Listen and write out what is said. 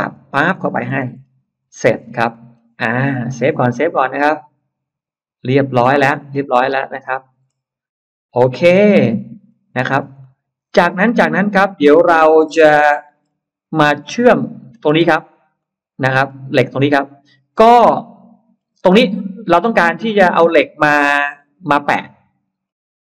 ปั๊บเข้าไปให้เสร็จครับเซฟก่อนนะครับเรียบร้อยแล้วนะครับโอเคนะครับจากนั้นครับเดี๋ยวเราจะมาเชื่อมตรงนี้ครับนะครับเหล็กตรงนี้ครับก็ตรงนี้เราต้องการที่จะเอาเหล็กมาแปะ